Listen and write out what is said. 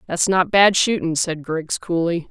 "That's not bad shooting," said Griggs coolly.